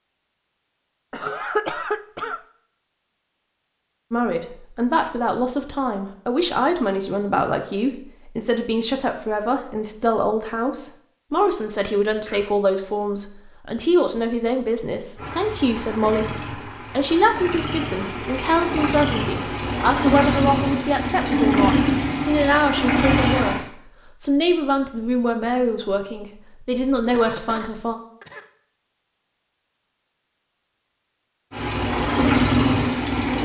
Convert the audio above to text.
Married, and that without loss of time. I wish I'd money to run about like you, instead of being shut up forever in this dull old house." Morrison said he would undertake all those forms, and he ought to know his own business. "Thank you," said Molly, and she left Mrs. Gibson in careless uncertainty as to whether her offer would be accepted or not, but in an hour she was taken worse. Some neighbour ran to the room where Mary was working. They did not know where to find her father.